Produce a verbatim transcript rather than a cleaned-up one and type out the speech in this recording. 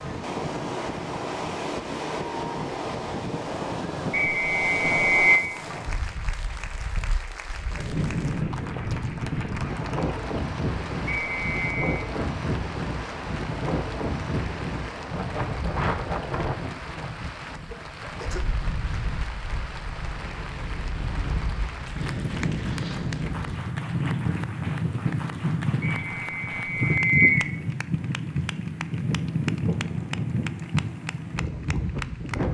(no speech)